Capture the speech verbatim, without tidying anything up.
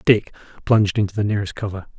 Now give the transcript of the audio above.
Dick plunged into the nearest cover.